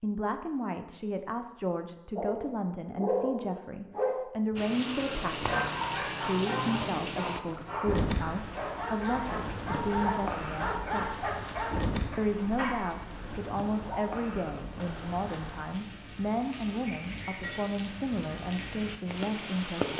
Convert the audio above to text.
In black and white she had asked George to go to London and see Geoffrey, and arrange for a taxi (he himself as a sort of clearing house) of letters between Geoffrey and herself. There is no doubt that almost every day, in modern times, men and women are performing similar and scarcely less impressive